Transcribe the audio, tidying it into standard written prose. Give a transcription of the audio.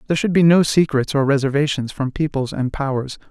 There should be no secrets or reservations from peoples and powers